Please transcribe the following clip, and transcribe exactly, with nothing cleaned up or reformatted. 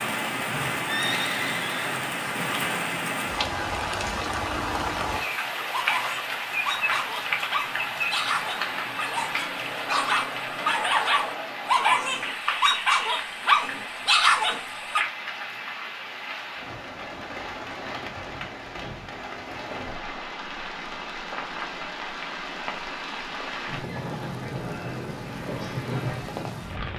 (no speech)